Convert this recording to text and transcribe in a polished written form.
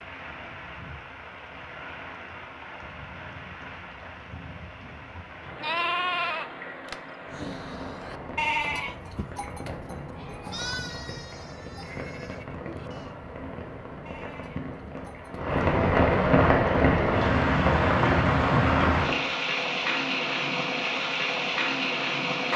(no speech)